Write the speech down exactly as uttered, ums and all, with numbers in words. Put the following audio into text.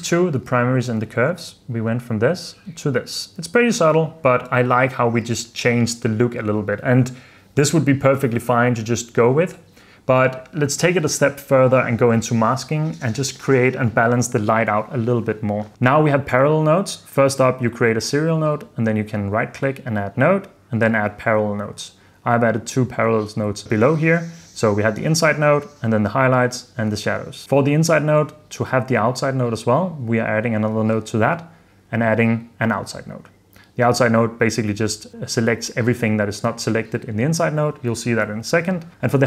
to the primaries and the curves. We went from this to this. It's pretty subtle, but I like how we just changed the look a little bit. And this would be perfectly fine to just go with. But let's take it a step further and go into masking and just create and balance the light out a little bit more. Now we have parallel nodes. First up, you create a serial node, and then you can right click and add node, and then add parallel nodes. I've added two parallel nodes below here. So we have the inside node, and then the highlights and the shadows. For the inside node, to have the outside node as well, we are adding another node to that and adding an outside node. The outside node basically just selects everything that is not selected in the inside node. You'll see that in a second. And for the